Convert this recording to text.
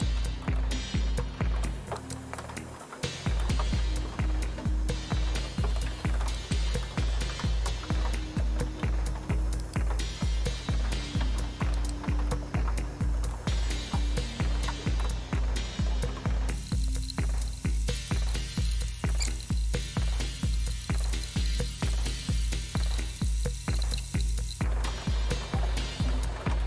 (no speech)